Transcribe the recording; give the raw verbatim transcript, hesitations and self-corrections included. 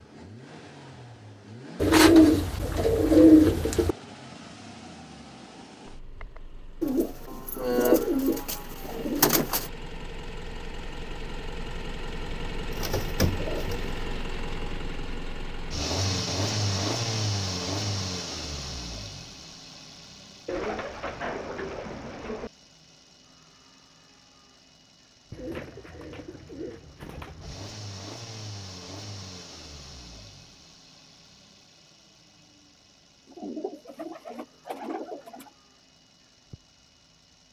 (no speech)